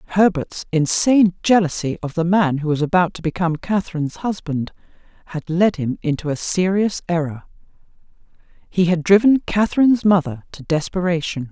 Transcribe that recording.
Herbert's insane jealousy of the man who was about to become Catherine's husband had led him into a serious error. He had driven Catherine's mother to desperation.